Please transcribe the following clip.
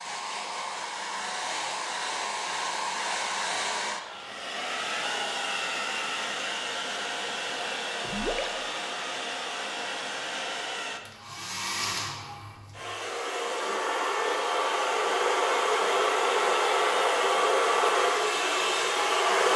(no speech)